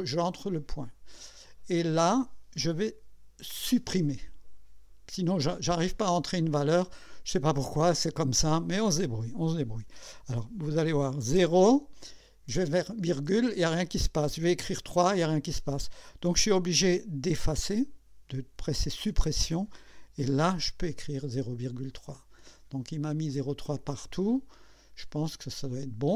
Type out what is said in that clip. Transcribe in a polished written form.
J'entre le point. Et là, je vais supprimer. Sinon, j'arrive pas à entrer une valeur. Je sais pas pourquoi, c'est comme ça, mais on se débrouille, Alors, vous allez voir, 0, je vais vers virgule, il n'y a rien qui se passe. Je vais écrire 3, il n'y a rien qui se passe. Donc, je suis obligé d'effacer, de presser suppression, et là, je peux écrire 0,3. Donc, il m'a mis 0,3 partout. Je pense que ça doit être bon.